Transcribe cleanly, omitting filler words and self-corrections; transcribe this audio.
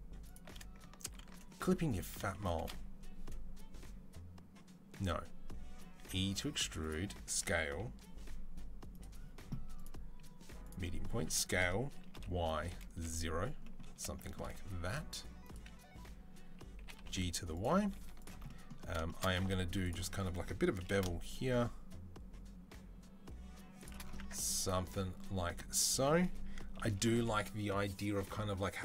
Clipping your fat mold. No. E to extrude, scale. Medium point, scale, Y, 0. Something like that. G to the Y. I am going to do just kind of like a bit of a bevel here. Something like so. I do like the idea of kind of like